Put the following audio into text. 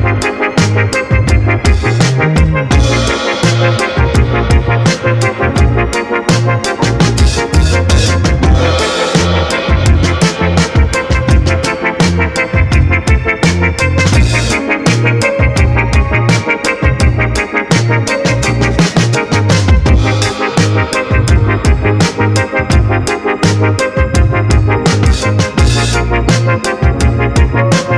(no speech)